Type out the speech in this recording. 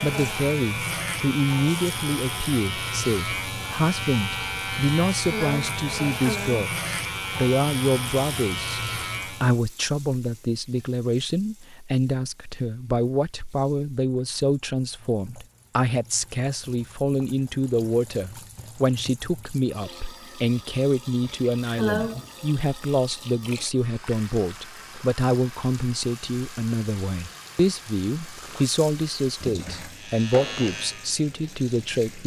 But the fairy, who immediately appeared, said, "Husband, be not surprised to see these dwarfs. They are your brothers." I was troubled at this declaration and asked her by what power they were so transformed. I had scarcely fallen into the water when she took me up and carried me to an island. "Hello. You have lost the goods you had on board, but I will compensate you another way." This view, he sold his estate and bought goods suited to the trade